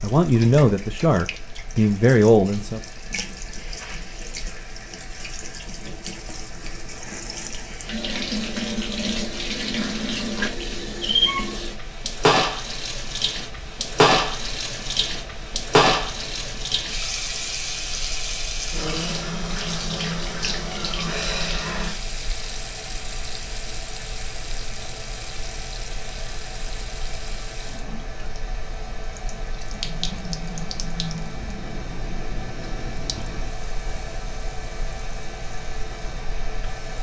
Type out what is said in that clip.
I want you to know that the shark, being very old and so...